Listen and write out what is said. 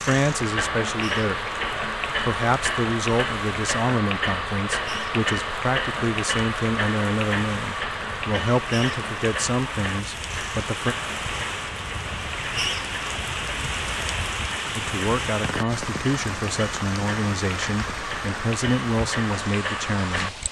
France is especially bitter, perhaps the result of the disarmament conference, which is practically the same thing under another name, will help them to forget some things, but to work out a constitution for such an organization, and President Wilson was made the chairman.